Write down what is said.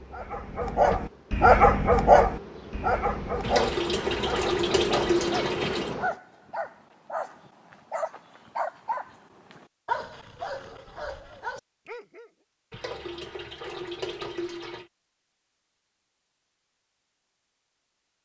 (no speech)